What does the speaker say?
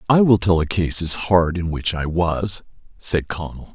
"I will tell a case as hard in which I was," said Connell.